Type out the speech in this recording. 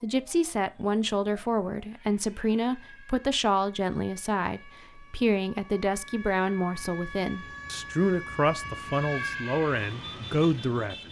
The gypsy set one shoulder forward, and Sabrina put the shawl gently aside, peering at the dusky brown morsel within. Strewn across the funnel's lower end, Goad the Rabbit.